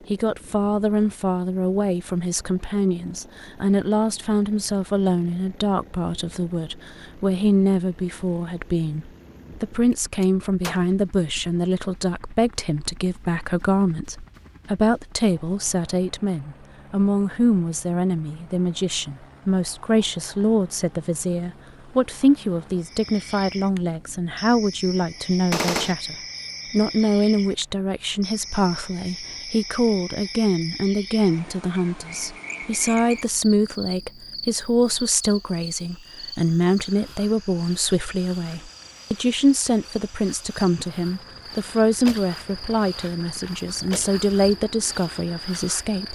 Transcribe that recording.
He got farther and farther away from his companions, and at last found himself alone in a dark part of the wood, where he never before had been. The prince came from behind the bush, and the little duck begged him to give back her garment. About the table sat 8 men, among whom was their enemy, the magician. "Most gracious lord," said the vizier, "what think you of these dignified Longlegs, and how would you like to know their chatter?" Not knowing in which direction his path lay, he called again and again to the hunters. Beside the smooth lake, his horse was still grazing, and mounting it they were borne swiftly away. The magician sent for the prince to come to him. The frozen breath replied to the messengers, and so delayed the discovery of his escape.